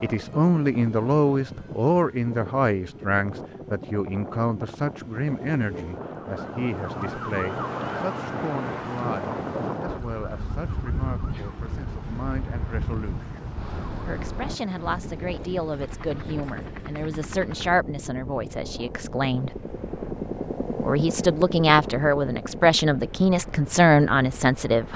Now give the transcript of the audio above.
It is only in the lowest or in the highest ranks that you encounter such grim energy as he has displayed, such scorn of life, as well as such remarkable presence of mind and resolution. Her expression had lost a great deal of its good humor, and there was a certain sharpness in her voice as she exclaimed. Or he stood looking after her with an expression of the keenest concern on his sensitive,